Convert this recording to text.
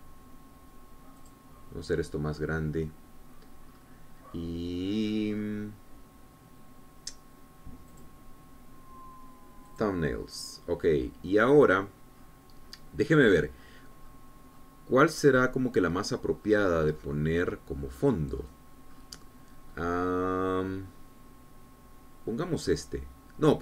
Vamos a hacer esto más grande. Y... thumbnails. Ok, y ahora déjeme ver cuál será como que la más apropiada de poner como fondo. Pongamos este. No,